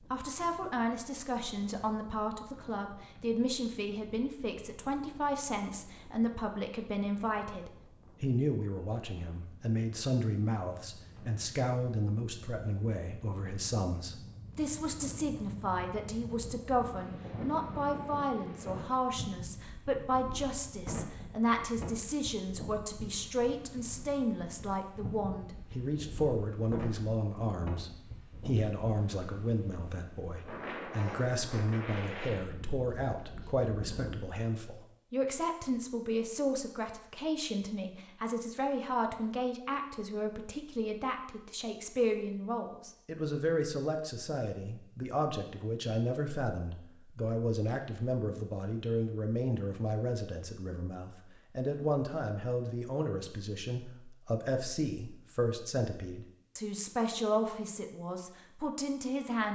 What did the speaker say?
After several earnest discussions on the part of the club, the admission fee had been fixed at 25 cents and the public had been invited. He knew we were watching him and made sundry mouths and scowled in the most threatening way over his sums. This was to signify that he was to govern not by violence or harshness, but by justice, and that his decisions were to be straight and stainless like the wand. He reached forward one of his long arms. He had arms like a windmill, that boy, and grasping me by the hair, tore out quite a respectable handful. Your acceptance will be a source of gratification to me, as it is very hard to engage actors who are particularly adapted to Shakespearean roles. It was a very select society, the object of which I never fathomed, though I was an active member of the body during the remainder of my residence at Rivermouth, and at one time held the onerous position of FC, First Centipede, whose special office it was, put into his hand